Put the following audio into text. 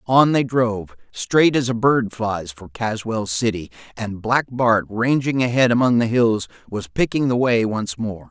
On they drove, straight as a bird flies, for Caswell City, and Black Bart, ranging ahead among the hills, was picking the way once more.